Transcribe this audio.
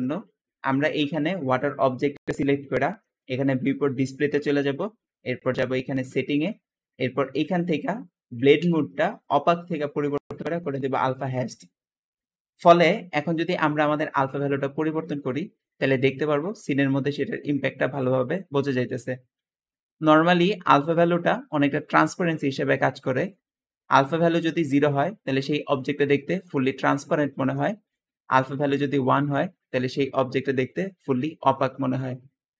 জন্য আমরা এইখানে ওয়াটার অবজেক্টটা সিলেক্ট করা এখানে ভিউপোর্ট ডিসপ্লেতে চলে যাব, এরপর যাব এখানে সেটিং এ, এরপর এখান থেকে ব্লেড মোডটা অপাক থেকে পরিবর্তন করে দেব আলফা হ্যাশ। ফলে এখন যদি আমরা আমাদের আলফা ভ্যালুটা পরিবর্তন করি তাহলে দেখতে পারবো সিনের মধ্যে সেটার ইম্প্যাক্টটা ভালোভাবে বোঝা যাইতেছে। নর্মালি আলফা ভ্যালুটা অনেকটা ট্রান্সপারেন্সি হিসেবে কাজ করে। আলফা ভ্যালু যদি 0 হয় তাহলে সেই অবজেক্টটা দেখতে ফুললি ট্রান্সপারেন্ট মনে হয়, আলফা ভ্যালু যদি 1 হয় তাহলে সেই অবজেক্টটা দেখতে ফুললি অপাক মনে হয়।